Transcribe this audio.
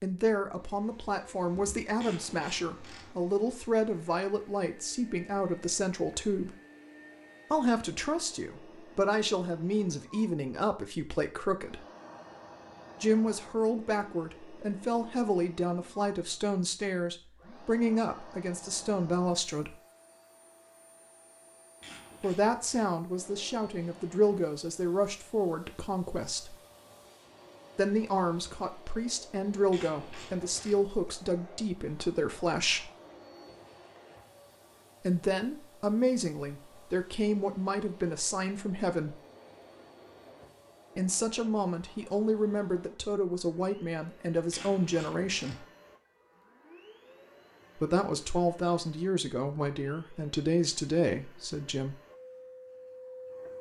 And there, upon the platform, was the Atom Smasher, a little thread of violet light seeping out of the central tube. I'll have to trust you, but I shall have means of evening up if you play crooked. Jim was hurled backward and fell heavily down a flight of stone stairs, bringing up against a stone balustrade. For that sound was the shouting of the Drilgos as they rushed forward to conquest. Then the arms caught priest and Drilgo, and the steel hooks dug deep into their flesh. And then, amazingly, there came what might have been a sign from heaven. In such a moment, he only remembered that Toto was a white man and of his own generation. But that was 12,000 years ago, my dear, and today's today, said Jim.